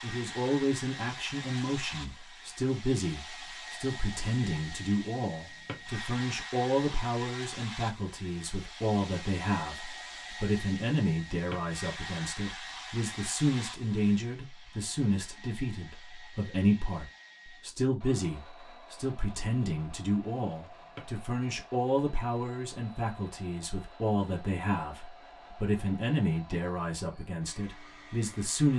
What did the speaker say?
It was always in action and motion, still busy, still pretending to do all, to furnish all the powers and faculties with all that they have. But if an enemy dare rise up against it, it is the soonest endangered, the soonest defeated, of any part. Still busy, still pretending to do all, to furnish all the powers and faculties with all that they have. But if an enemy dare rise up against it, it is the soonest